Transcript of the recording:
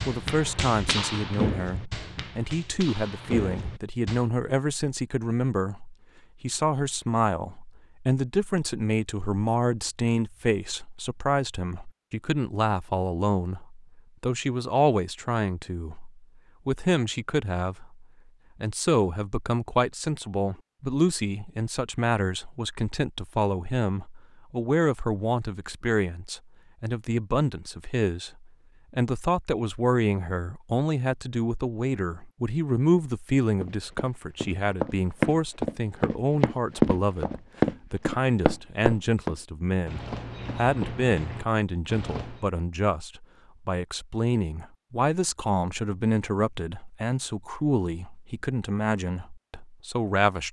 for the first time since he had known her, and he too had the feeling that he had known her ever since he could remember. He saw her smile, and the difference it made to her marred, stained face surprised him. She couldn't laugh all alone, though she was always trying to. With him she could have, and so have become quite sensible. But Lucy, in such matters, was content to follow him, aware of her want of experience, and of the abundance of his. And the thought that was worrying her only had to do with a waiter. Would he remove the feeling of discomfort she had at being forced to think her own heart's beloved, the kindest and gentlest of men, hadn't been kind and gentle, but unjust, by explaining? Why this calm should have been interrupted, and so cruelly, he couldn't imagine. So ravished